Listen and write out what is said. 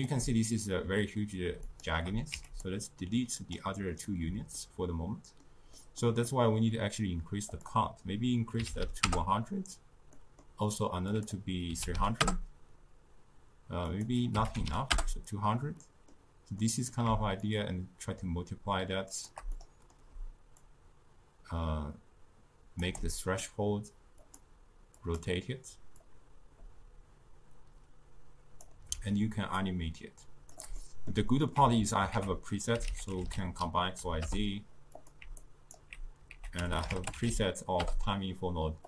You can see this is a very huge jaggedness. So let's delete the other 2 units for the moment. So that's why we need to actually increase the count. Maybe increase that to 100. Also another to be 300. Maybe not enough, so 200. So this is kind of idea, and try to multiply that. Make the threshold, rotate it, and you can animate it. The good part is I have a preset, so we can combine XYZ, and I have a preset of time info node